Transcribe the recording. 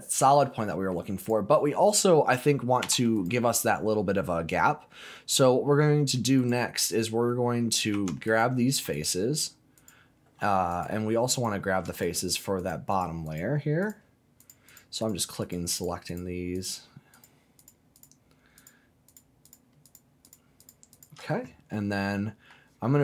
solid point that we were looking for, but we also, I think, want to give us that little bit of a gap. So what we're going to do next is we're going to grab these faces, and we also want to grab the faces for that bottom layer here. So I'm just clicking, selecting these. Okay, and then